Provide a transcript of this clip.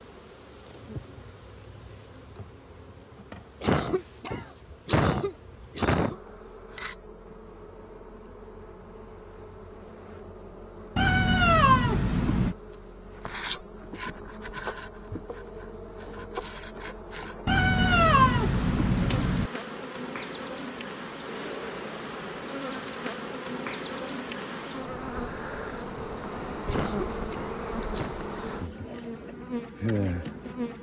Yeah.